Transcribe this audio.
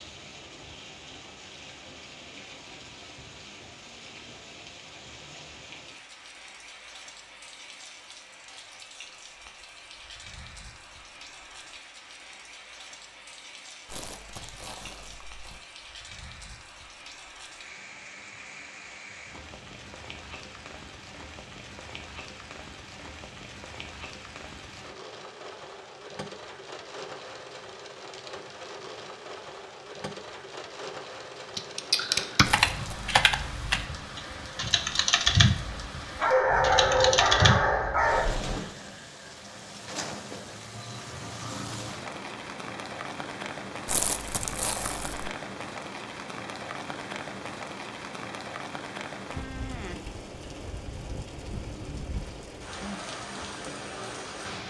(no speech)